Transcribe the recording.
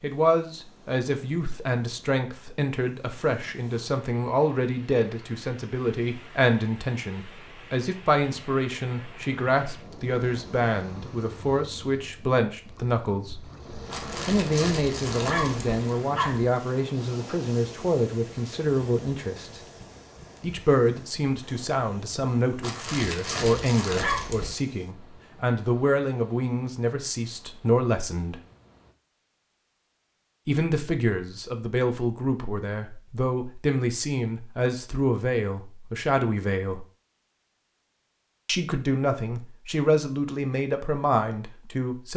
It was as if youth and strength entered afresh into something already dead to sensibility and intention. As if by inspiration, she grasped the other's band with a force which blenched the knuckles. Some of the inmates of the Lion's Den were watching the operations of the prisoner's toilet with considerable interest. Each bird seemed to sound some note of fear, or anger, or seeking, and the whirling of wings never ceased nor lessened. Even the figures of the baleful group were there, though dimly seen, as through a veil, a shadowy veil. She could do nothing. She resolutely made up her mind to